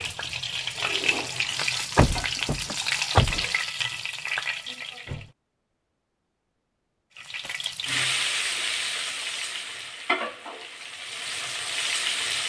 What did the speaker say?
(no speech)